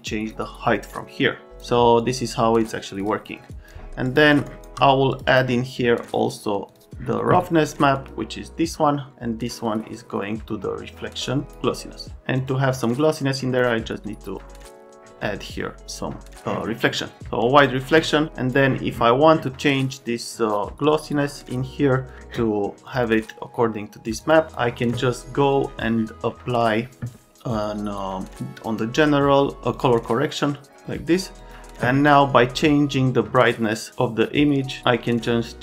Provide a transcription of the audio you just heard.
change the height from here. So this is how it's actually working. And then I will add in here also the roughness map, which is this one, and this one is going to the reflection glossiness. And to have some glossiness in there, I just need to add here some reflection, so a white reflection. And then if I want to change this glossiness in here to have it according to this map, I can just go and apply on the general a color correction like this. And now by changing the brightness of the image, I can just